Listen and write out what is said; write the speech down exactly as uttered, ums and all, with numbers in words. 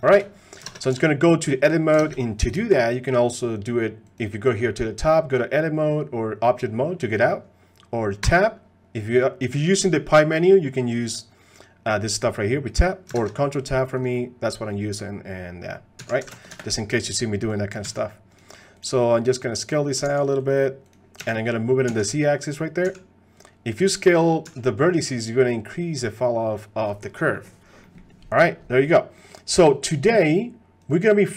All right, so it's going to go to the edit mode, and to do that, you can also do it if you go here to the top, go to edit mode or object mode to get out, or tab. If you if you're using the pie menu, you can use uh, this stuff right here with tab or control tab for me. That's what I'm using, and yeah, right, just in case you see me doing that kind of stuff. So I'm just going to scale this out a little bit, and I'm going to move it in the Z-axis right there. If you scale the vertices, you're going to increase the fall off of the curve. All right, there you go. So today we're going to be